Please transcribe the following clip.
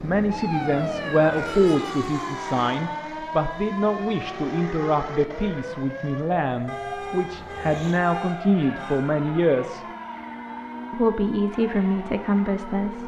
Many citizens were opposed to this design, but did not wish to interrupt the peace with Milan, which had now continued for many years. It will be easy for me to compass this.